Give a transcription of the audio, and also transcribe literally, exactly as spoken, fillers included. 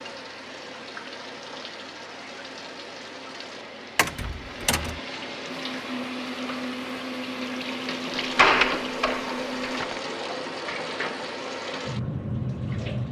(no speech)